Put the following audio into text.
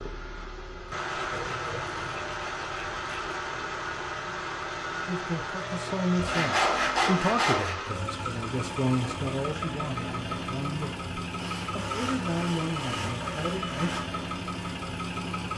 What's so in this one? We talked about things, but I guess Brian's got all she wanted.